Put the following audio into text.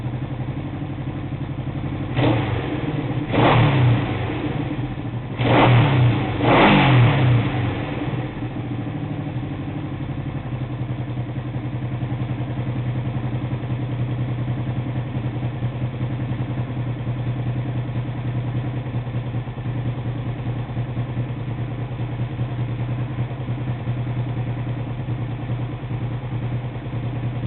(no speech)